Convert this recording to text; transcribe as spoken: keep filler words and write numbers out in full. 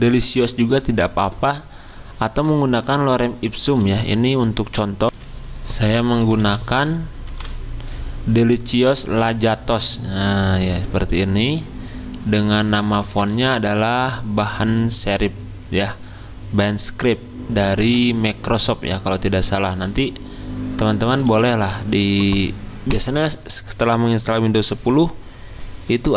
delicious juga tidak apa-apa, atau menggunakan lorem ipsum ya. Ini untuk contoh saya menggunakan delicious lajatos. Nah ya seperti ini, dengan nama fontnya adalah bahan serif ya, bahan script dari Microsoft ya kalau tidak salah. Nanti teman-teman bolehlah di, biasanya setelah menginstal Windows sepuluh itu